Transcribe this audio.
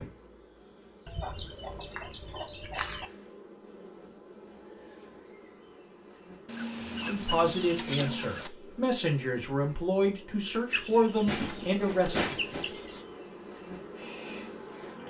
Positive answer. Messengers were employed to search for them and arrest them.